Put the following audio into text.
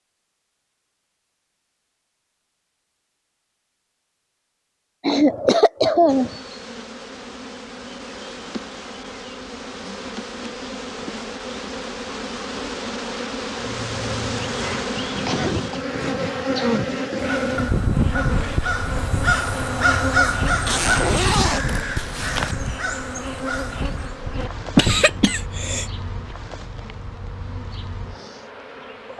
(no speech)